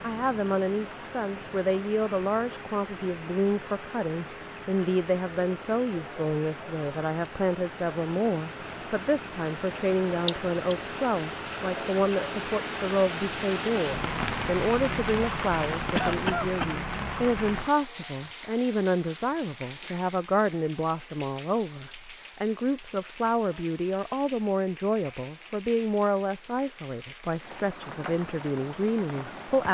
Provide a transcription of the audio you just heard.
I have them on an east fence where they yield a large quantity of bloom for cutting. Indeed, they have been so useful in this way that I have planted several more, but this time for training down to an oak trellis, like the one that supports the row of bouquet doors, in order to bring the flowers within easier reach. It is impossible, and even undesirable, to have a garden in blossom all over, and groups of flower beauty are all the more enjoyable for being more or less isolated by stretches of intervening greenery.